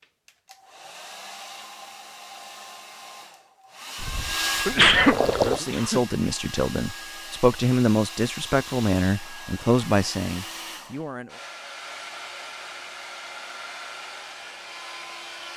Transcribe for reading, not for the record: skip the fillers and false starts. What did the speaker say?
Grossly insulted Mr. Tilden, spoke to him in the most disrespectful manner, and closed by saying, "You are an..."